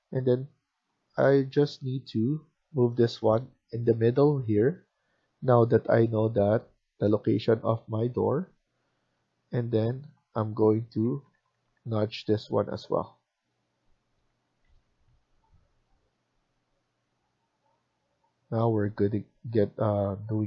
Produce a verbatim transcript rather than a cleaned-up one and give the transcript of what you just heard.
And then I just need to move this one in the middle here, now that I know that the location of my door. And then I'm going to notch this one as well. Now we're good to get uh, doing